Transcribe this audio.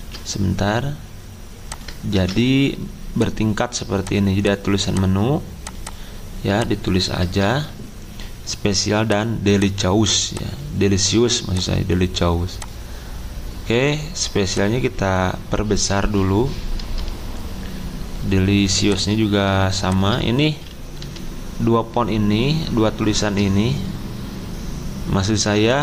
Sebentar. Jadi bertingkat seperti ini. Jadi ada tulisan menu ya, ditulis aja spesial dan delicious ya. Delicious maksud saya, delicious. Oke, spesialnya kita perbesar dulu. Deliciousnya juga sama. Ini 2 font ini, 2 tulisan ini maksud saya